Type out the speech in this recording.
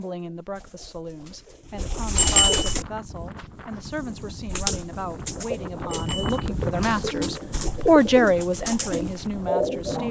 gambling in the breakfast saloons, and upon the bars of the vessel, and the servants were seen running about, waiting upon or looking for their masters. Poor Jerry was entering his new master's stable.